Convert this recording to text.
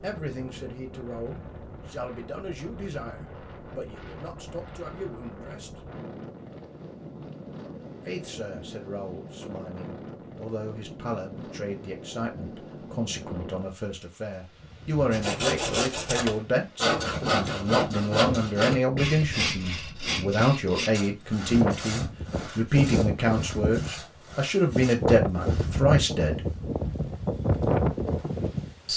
Everything, said he to Raoul, shall be done as you desire, but you will not stop to have your wound dressed. Faith, sir, said Raoul, smiling, although his pallor betrayed the excitement consequent on a first affair. You are in a great hurry to pay your debts, and have not been long under any obligation to you. Without your aid, continued he, repeating the Count's words, I should have been a dead man, thrice dead.